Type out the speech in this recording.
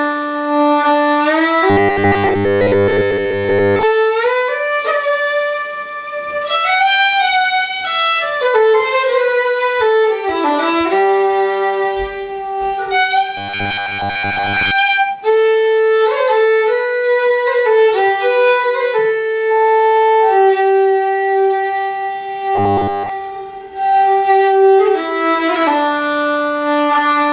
(no speech)